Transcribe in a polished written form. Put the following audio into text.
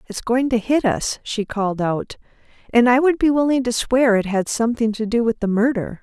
It's going to hit us," she called out, and I would be willing to swear it had something to do with the murder.